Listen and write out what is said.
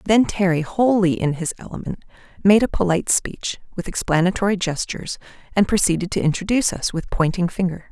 Then Terry, wholly in his element, made a polite speech with explanatory gestures and proceeded to introduce us with pointing finger.